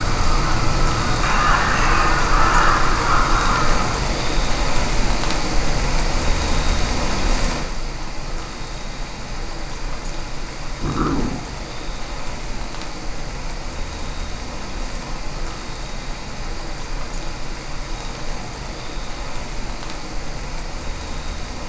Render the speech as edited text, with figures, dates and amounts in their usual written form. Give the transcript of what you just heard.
(no speech)